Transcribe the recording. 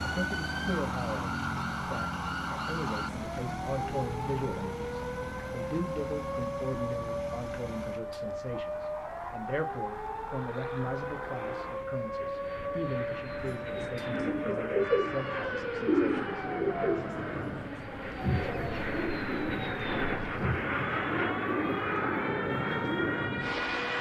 I think it was clear that at any rate, because auditory and visual images, they do differ from ordinary auditory and visual sensations, and therefore form a recognizable class of occurrences, even if it should prove that they can be regarded as a subclass of sensations.